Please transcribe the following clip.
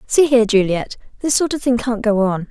See here, Juliet, this sort of thing can't go on.